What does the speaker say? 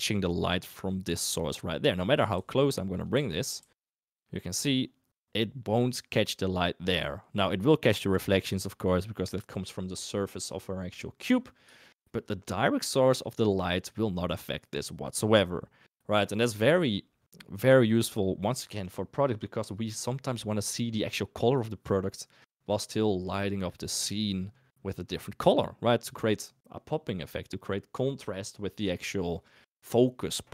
catching the light from this source right there. No matter how close I'm going to bring this, you can see it won't catch the light there. Now, it will catch the reflections, of course, because that comes from the surface of our actual cube, but the direct source of the light will not affect this whatsoever, right? And that's very, very useful, once again, for product, because we sometimes want to see the actual color of the product while still lighting up the scene with a different color, right? To create a popping effect, to create contrast with the actual focus